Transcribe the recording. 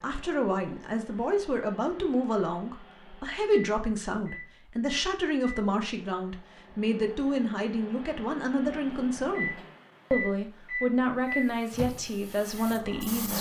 After a while, as the boys were about to move along, a heavy dropping sound and the shuddering of the marshy ground made the two in hiding look at one another in concern. Probably would not recognize Yetive as one of the Eve's